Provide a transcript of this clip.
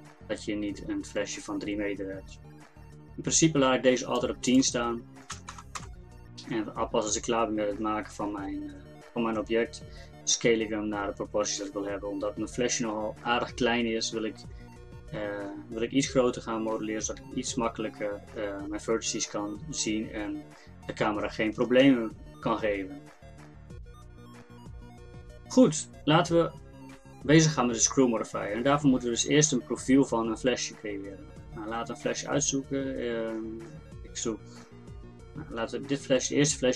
dat je niet een flesje van 3 meter hebt. In principe laat ik deze altijd op 10 staan. En pas als ik klaar ben met het maken van mijn object, scale ik hem naar de proporties dat ik wil hebben. Omdat mijn flesje nogal aardig klein is, wil ik iets groter gaan modelleren, zodat ik iets makkelijker mijn vertices kan zien en de camera geen problemen kan geven. Goed, laten we bezig gaan met de screw modifier. En daarvoor moeten we dus eerst een profiel van een flesje creëren. Nou, laten we een flesje uitzoeken. Laten we dit flesje, het eerste flesje